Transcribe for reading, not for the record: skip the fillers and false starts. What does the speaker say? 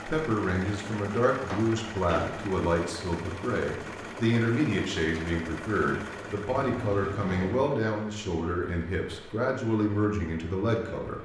Pepper ranges from a dark bluish black to a light silver gray, the intermediate shades being preferred, the body color coming well down the shoulder and hips, gradually merging into the leg color.